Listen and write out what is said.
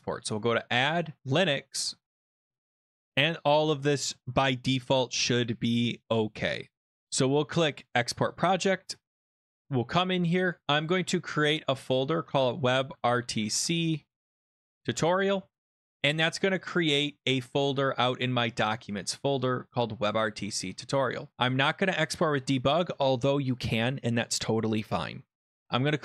port. So we'll go to add Linux, and all of this by default should be okay. So we'll click export project. We'll come in here. I'm going to create a folder, call it WebRTC tutorial, and that's going to create a folder out in my documents folder called WebRTC tutorial. I'm not going to export with debug, although you can, and that's totally fine. I'm going to